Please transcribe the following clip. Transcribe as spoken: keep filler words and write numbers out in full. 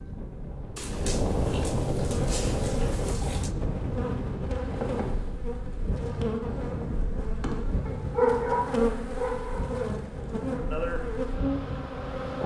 Another